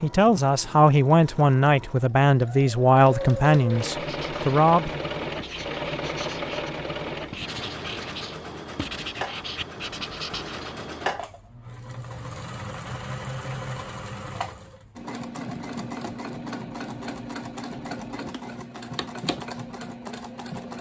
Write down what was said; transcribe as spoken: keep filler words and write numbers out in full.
He tells us how he went one night with a band of these wild companions to rob